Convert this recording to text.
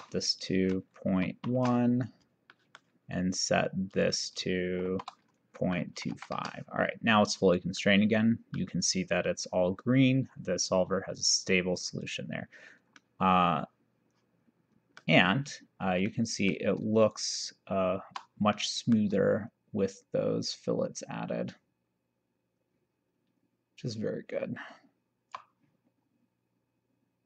this to 0.1 and set this to 0.25. All right, now it's fully constrained again. You can see that it's all green. The solver has a stable solution there. And you can see it looks much smoother with those fillets added, which is very good.